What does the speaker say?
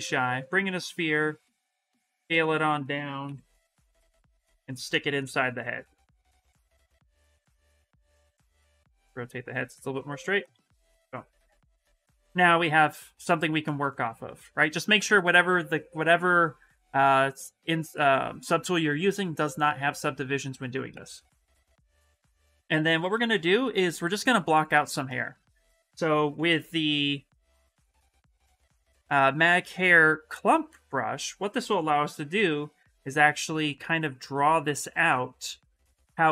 shy. Bring in a sphere, scale it on down, and stick it inside the head. Rotate the head so it's a little bit more straight. So now we have something we can work off of, right? Just make sure whatever subtool you're using does not have subdivisions when doing this. And then what we're going to do is we're just going to block out some hair. So with the Mag Hair Clump brush, what this will allow us to do is actually kind of draw this out